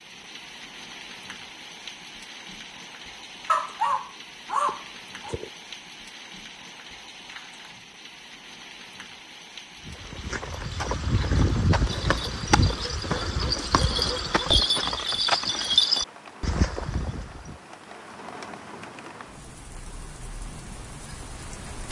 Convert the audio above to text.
(no speech)